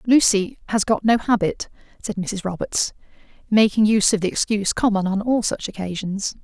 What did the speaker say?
"Lucy has got no habit," said Mrs. Roberts, making use of the excuse common on all such occasions.